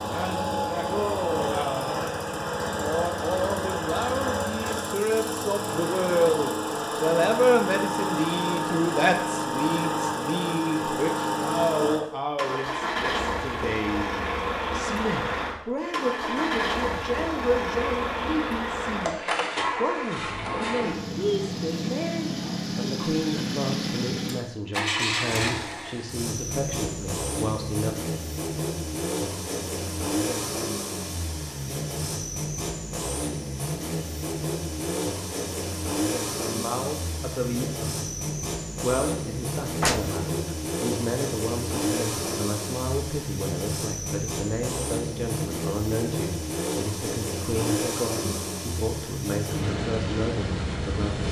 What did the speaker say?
Of the world shall ever medicine thee to that sweet sleep which thou art yesterday. See, rather cute your general BBC. Why, he's the man. And the Queen glanced from each messenger whose hand she seized affectionately whilst he left it. At the least. Well, it is that all matters. These men are the ones who say, and I smile with pity when I reflect that if the names of those gentlemen are unknown to you, it is because the Queen has forgotten who ought to have made them the first noblemen of the